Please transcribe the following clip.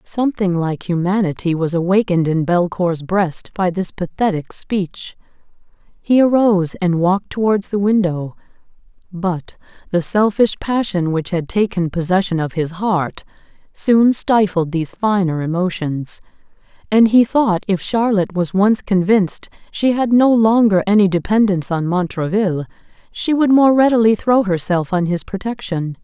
Something like humanity was awakened in Belcor's breast by this pathetic speech. He arose and walked towards the window, but the selfish passion which had taken possession of his heart soon stifled these finer emotions, and he thought if Charlotte was once convinced she had no longer any dependence on Montraville, she would more readily throw herself on his protection.